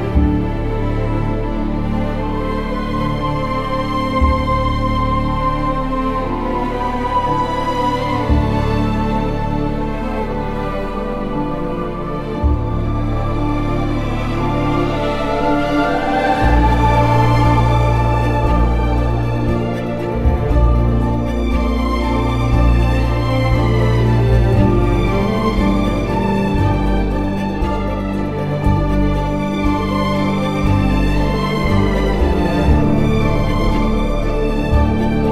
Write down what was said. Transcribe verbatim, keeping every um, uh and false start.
(no speech)